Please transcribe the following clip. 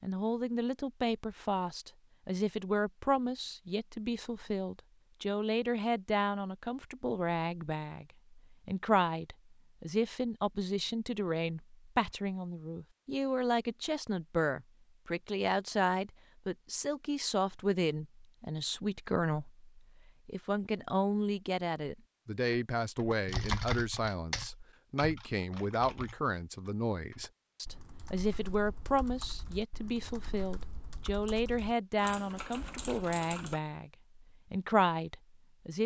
and holding the little paper fast, as if it were a promise yet to be fulfilled, Joe laid her head down on a comfortable rag bag, and cried, as if in opposition to the rain pattering on the roof. "You were like a chestnut burr, prickly outside, but silky soft within, and a sweet kernel. If one can only get at it." The day passed away in utter silence. Night came without recurrence of the noise. As if it were a promise yet to be fulfilled, Joe laid her head down on a comfortable rag bag, and cried, as if